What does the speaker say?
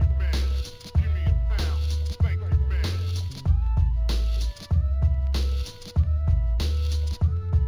(no speech)